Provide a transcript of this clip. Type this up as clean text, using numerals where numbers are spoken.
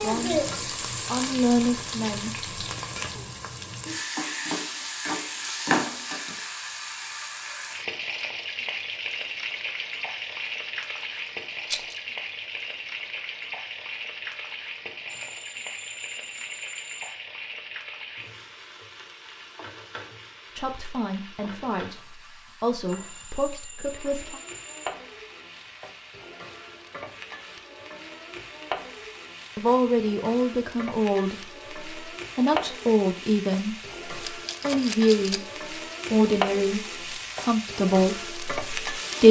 one unlearned man. Chopped fine and fried. Also, pork cooked with have already all become old, and not old even, only weary, ordinary, comfortable.